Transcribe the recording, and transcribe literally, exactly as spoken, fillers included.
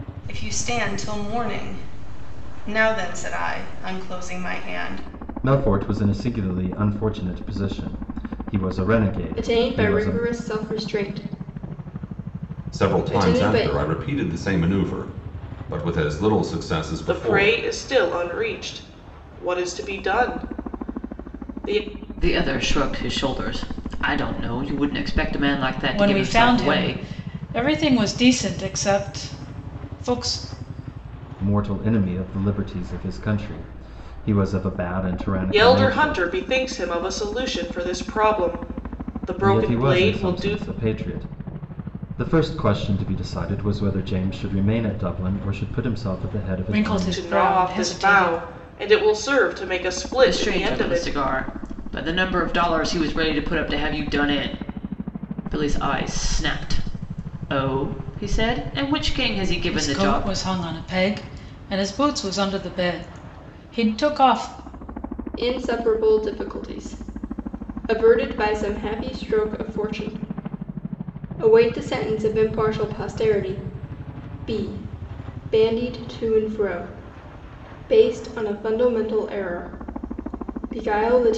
If you stand till morning. Now then, said I, unclosing my hand. Melfort was in a singularly unfortunate position. He was a renegade. Attained by rigorous a... self-restraint. Several times Attained after, by... I repeated the same maneuver, but with as little success as before. The prey is still unreached. What is to be done? The the other shrugged his shoulders. I don't know. You wouldn't expect a man like that to give himself away. When we found him, everything was decent except Fuchs. Mortal enemy of the liberties of his country. He was of a bad and tyrannical The elder nature. Hunter bethinks him of a solution for this problem. The broken blade will do... a patriot. The first question to be decided was whether James should remain at Dublin or should put himself at the head of his Wrinkled his to gnaw off this vow, and it will serve to make a split at the end of it. Cigar. By the number of dollars he was ready to put up to have you done in. Billy's eyes snapped. Oh, he said, and which king has he given his the job? His coat was hung on a peg, and his boots was under the bed. He took off. Inseparable difficulties. Averted by some happy stroke of fortune. Await the sentence of impartial posterity. B. Bandied to and fro. Based on a fundamental error. Beguile the